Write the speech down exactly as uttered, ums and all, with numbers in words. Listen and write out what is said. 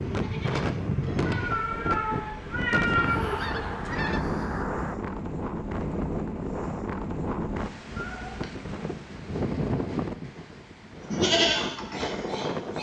(no speech)